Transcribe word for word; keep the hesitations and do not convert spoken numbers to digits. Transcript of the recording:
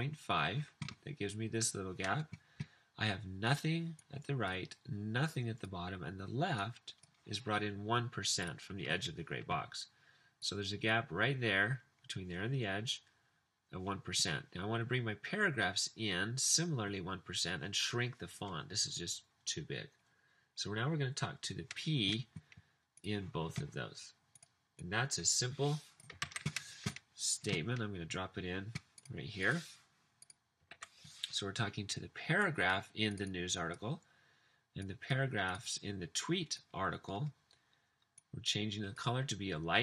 point five. That gives me this little gap. I have nothing at the right, nothing at the bottom, and the left is brought in one percent from the edge of the gray box. So there's a gap right there between there and the edge of one percent. Now I want to bring my paragraphs in similarly one percent and shrink the font. This is just too big. So now we're going to talk to the P in both of those. And that's a simple statement. I'm going to drop it in right here. So we're talking to the paragraph in the news article and the paragraphs in the tweet article. We're changing the color to be a light